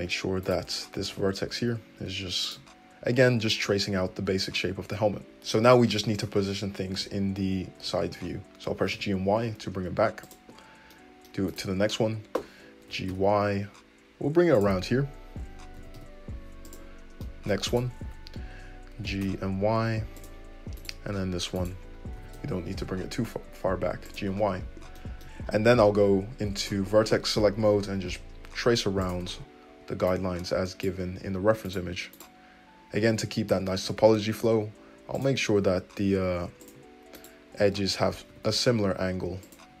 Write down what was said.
Make sure that this vertex here is just, again, just tracing out the basic shape of the helmet. So now we just need to position things in the side view. So I'll press G and Y to bring it back. Do it to the next one. G, Y. We'll bring it around here. Next one. G and Y. And then this one. You don't need to bring it too far back. G and Y. And then I'll go into vertex select mode and just trace around the guidelines as given in the reference image. Again, to keep that nice topology flow, I'll make sure that the edges have a similar angle